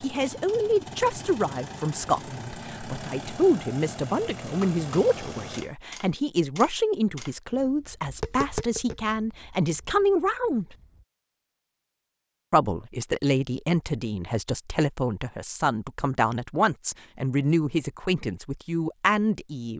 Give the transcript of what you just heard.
He has only just arrived from Scotland, but I told him Mr. Bundercombe and his daughter were here, and he is rushing into his clothes as fast as he can, and is coming round. Trouble is that Lady Enterdean has just telephoned to her son to come down at once and renew his acquaintance with you and Eve.